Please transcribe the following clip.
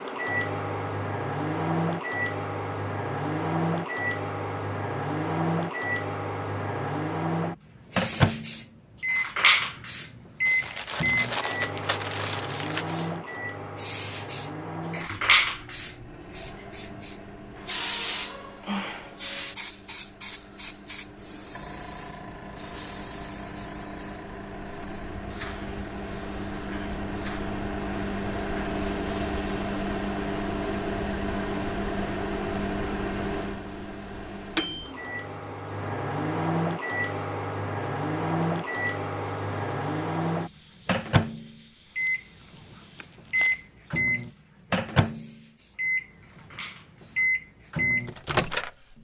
(no speech)